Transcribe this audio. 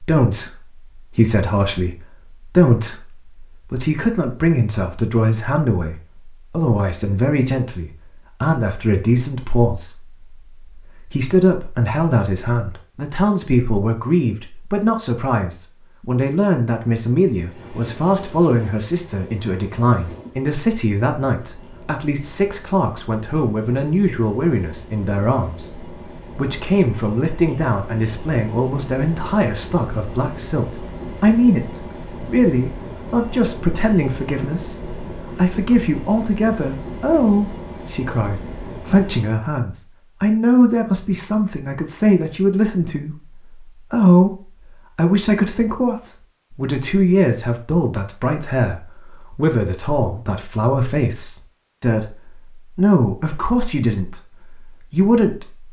"Don't," he said harshly. "Don't." But he could not bring himself to draw his hand away, otherwise than very gently, and after a decent pause. He stood up and held out his hand. The townspeople were grieved, but not surprised, when they learned that Miss Amelia was fast following her sister into a decline. In the city that night, at least 6 clerks went home with an unusual weariness in their arms, which came from lifting down and displaying almost their entire stock of black silk. "I mean it, really, not just pretending forgiveness. I forgive you altogether." "Oh," she cried, clenching her hands, "I know there must be something I could say that you would listen to. Oh, I wish I could think what." Would the 2 years have dulled that bright hair, withered at all that flower face? Said, "No, of course you didn't. You wouldn't.